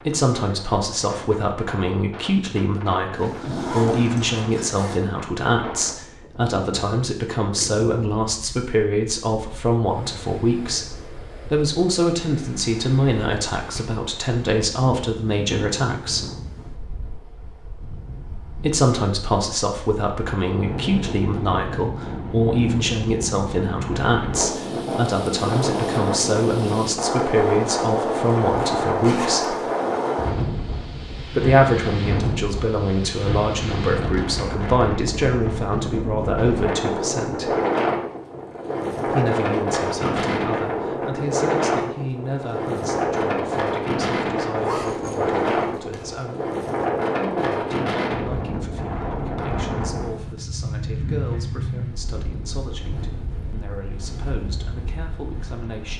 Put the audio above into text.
It sometimes passes off without becoming acutely maniacal, or even showing itself in outward acts. At other times it becomes so and lasts for periods of from 1 to 4 weeks. There was also a tendency to minor attacks about 10 days after the major attacks. It sometimes passes off without becoming acutely maniacal, or even showing itself in outward acts. At other times it becomes so and lasts for periods of from 1 to 4 weeks. But the average when the individuals belonging to a large number of groups are combined is generally found to be rather over 2%. He never yields himself to the other, and he asserts that he never has the joy of finding himself desiring or equal to his own. He did not have a liking for female occupations or for the society of girls, preferring study and solitude. Narrowly supposed, and a careful examination